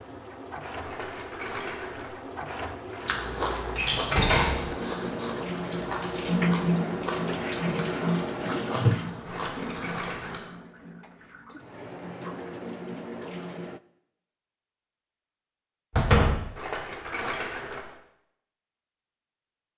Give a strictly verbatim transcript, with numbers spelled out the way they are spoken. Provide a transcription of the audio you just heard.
(no speech)